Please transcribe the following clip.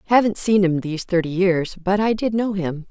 Haven't seen him these 30 years, but I did know him.